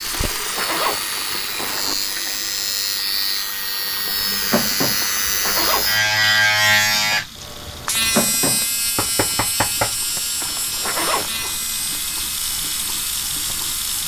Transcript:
(no speech)